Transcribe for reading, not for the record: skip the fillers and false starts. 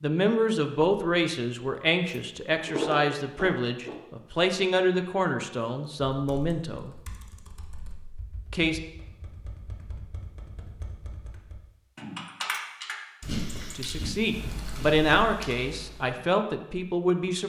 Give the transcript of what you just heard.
The members of both races were anxious to exercise the privilege of placing under the cornerstone some memento. To succeed. But in our case, I felt that people would be surprised